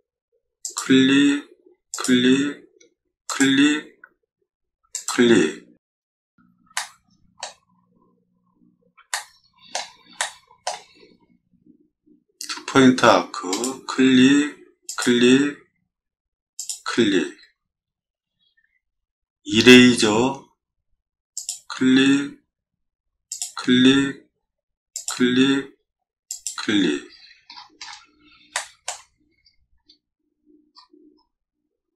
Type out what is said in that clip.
클릭, 클릭, 클릭, 클릭. 투포인트 아크, 클릭, 클릭, 클릭. 이레이저, 클릭, 클릭, 클릭, 클릭.